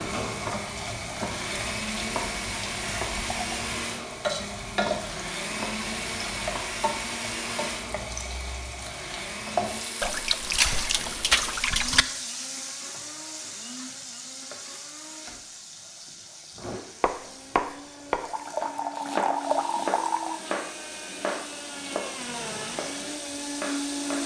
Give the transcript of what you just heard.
(no speech)